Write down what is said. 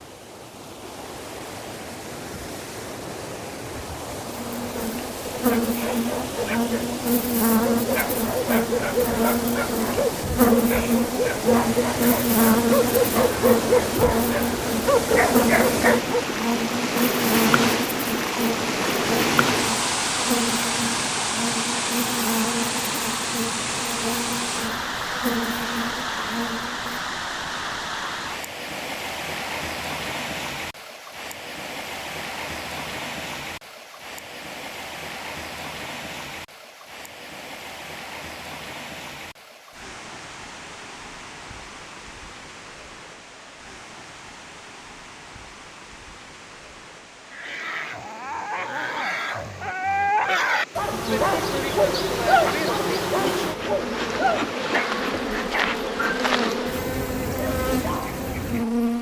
(no speech)